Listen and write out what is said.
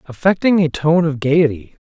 affecting a tone of gaiety.